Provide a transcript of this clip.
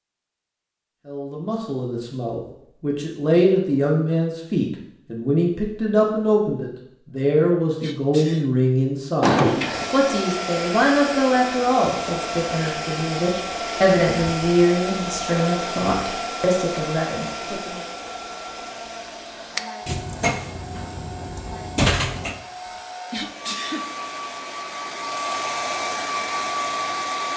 held a mussel in its mouth, which it laid at the young man's feet, and when he picked it up and opened it, there was the golden ring inside. "What do you say? Why not go after all?" said Stipan Arkadyevitch, evidently weary of the strain of thought. Just at 11.